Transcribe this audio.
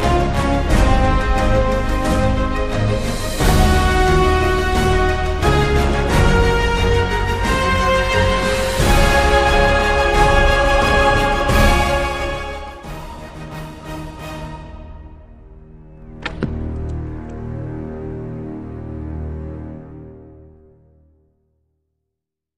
(no speech)